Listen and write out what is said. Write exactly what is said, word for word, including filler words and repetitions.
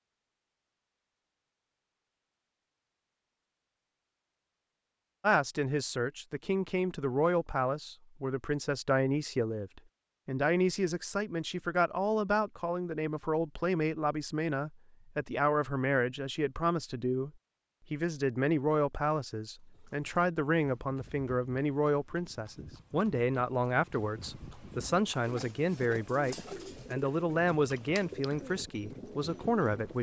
Last, in his search, the king came to the royal palace where the Princess Dionysia lived. In Dionysia's excitement, she forgot all about calling the name of her old playmate, Labismena, at the hour of her marriage, as she had promised to do. He visited many royal palaces, and tried the ring upon the finger of many royal princesses. One day, not long afterwards, the sunshine was again very bright, and the little lamb was again feeling frisky. Was a corner of it which